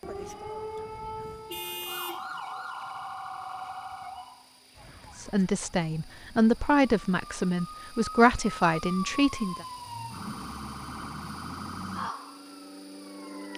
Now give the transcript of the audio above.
And disdain, and the pride of Maximin was gratified in treating them.